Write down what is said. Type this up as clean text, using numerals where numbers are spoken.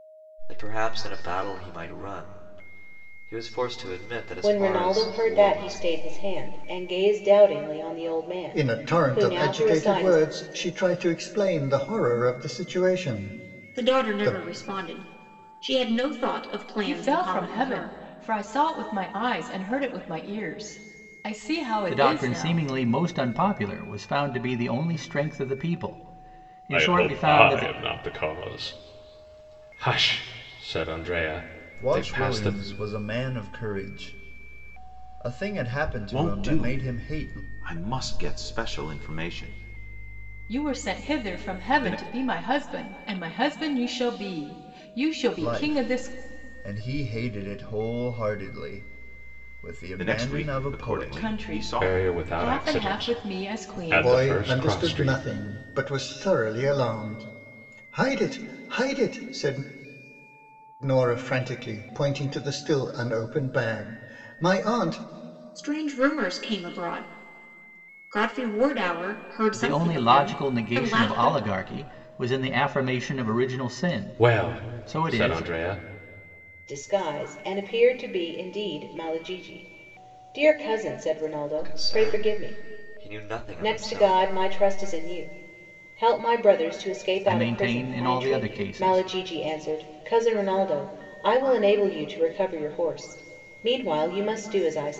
that perhaps in a battle he might run. He was forced to admit that as when Rinaldo heard that, he stayed his hand, and gazed doubtingly on the old man. In a torrent of agitated words, she tried to explain the horror of the situation. The daughter never responded. She had no thought of plans. He fell from heaven, for I saw it with my eyes and heard it with my ears. I see how it is now. The doctrine seemingly most unpopular was found to be the only strength of the people. In short, we found that I am not the cause. Hush, said Andrea. Watts Williams was a man of courage. A thing had happened to him that made him hate me. I must get special information. You were sent hither from heaven to be my husband, and my husband you shall be. You shall be king of this... And he hated it wholeheartedly, with the abandon of a poet. Country, without half accident. And half with me as queen. The boy understood nothing, but was thoroughly alarmed. Hide it, said Nora frantically, pointing to the still unopened bag. My aunt... Strange rumors came abroad. Godfrey Wardour heard something. The only logical negation of oligarchy was in the affirmation of original sin. Well, so it said Andrea. Disguise, and appeared to be indeed Malagigi. Dear cousin, said Rinaldo, pray forgive me. He knew nothing of Next himself. To God, my trust is in you. Help my brothers to escape out of prison. In all the other cases. Malagigi answered, Cousin Rinaldo, I will enable you to recover your horse. Meanwhile, you must do as I say.